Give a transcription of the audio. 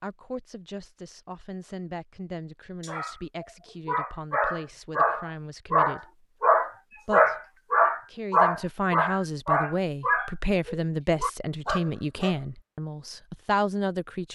Our courts of justice often send back condemned criminals to be executed upon the place where the crime was committed. But carry them to fine houses by the way. Prepare for them the best entertainment you can. Animals, 1,000 other creatures.